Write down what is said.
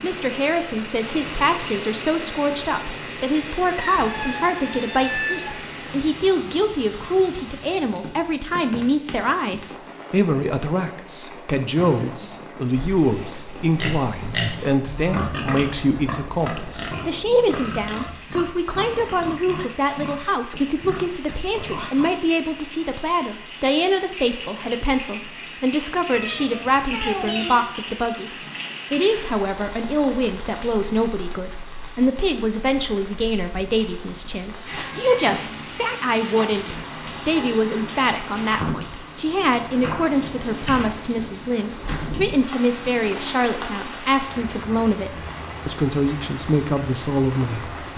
Mr. Harrison says his pastures are so scorched up that his poor cows can hardly get a bite to eat, and he feels guilty of cruelty to animals every time he meets their eyes. Avery attracts, cajoles, lures, entwines, and then makes you its accomplice. The shade isn't down, so if we climbed up on the roof of that little house, we could look into the pantry and might be able to see the platter. Diana the Faithful had a pencil and discovered a sheet of wrapping paper in the box of the buggy. It is, however, an ill wind that blows nobody good, and the pig was eventually the gainer by Davy's mischance. "You just bet I wouldn't!" Davy was emphatic on that point. She had, in accordance with her promise to Mrs. Lynde, written to Miss Barry of Charlottetown, asking for the loan of it. "Such contradictions make up the soul of man,"